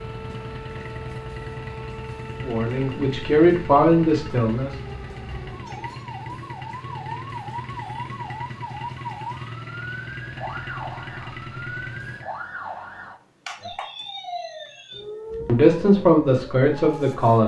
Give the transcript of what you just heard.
Warning, which carried far in the stillness. Distance from the skirts of the column.